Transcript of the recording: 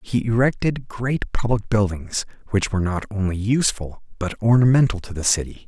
He erected great public buildings, which were not only useful, but ornamental to the city.